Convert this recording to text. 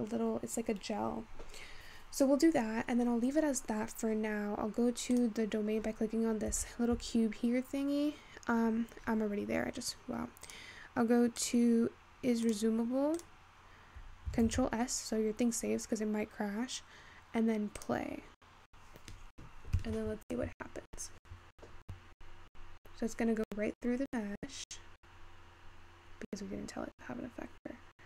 it's like a gel. So we'll do that, and then I'll leave it as that for now. I'll go to the domain by clicking on this little cube here thingy. I'm already there. I'll go to is resumable, Control S so your thing saves because it might crash, and then play. And then let's see what happens. So it's gonna go right through the mesh because we didn't tell it to have an effector.